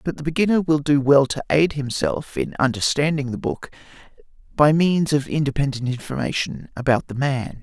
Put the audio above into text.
but the beginner will do well to aid himself in understanding the book by means of independent information about the man.